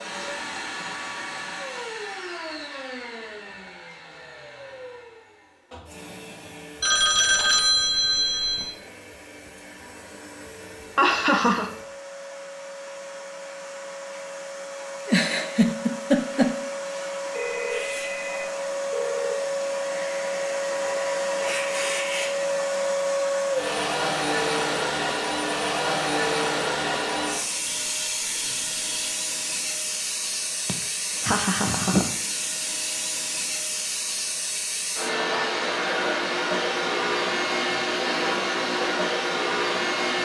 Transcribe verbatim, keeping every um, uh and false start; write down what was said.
(no speech)